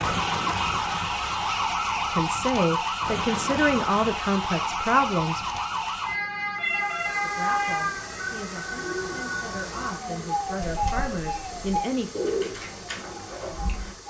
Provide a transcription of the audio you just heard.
can say that considering all the complex problems to grapple, he is 100 times better off than his brother farmers in any field.